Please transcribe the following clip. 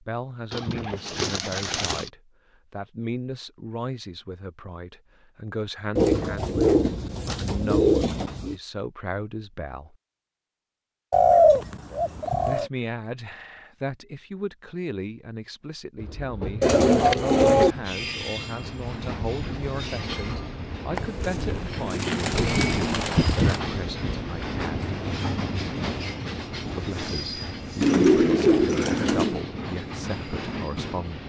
Belle has a meanness in her very pride. That meanness rises with her pride and goes hand in hand with it. And no one is so proud as Belle. Let me add that if you would clearly and explicitly tell me how your has or has not a hold in your affections, I could better advise you than at present I can. For letters, you can send a double yet separate correspondence.